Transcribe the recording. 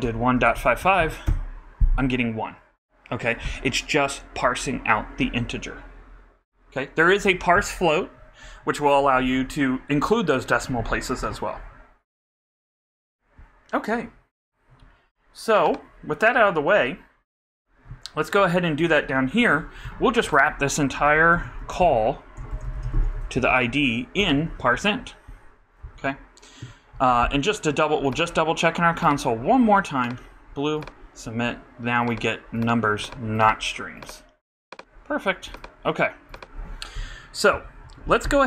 did 1.55, I'm getting 1. Okay, it's just parsing out the integer. Okay, there is a parse float, which will allow you to include those decimal places as well. Okay, so with that out of the way, let's go ahead and do that down here. We'll just wrap this entire call to the ID in parseInt. Okay, and we'll just double check in our console one more time. Blue, submit. Now we get numbers, not strings. Perfect. Okay. So let's go ahead.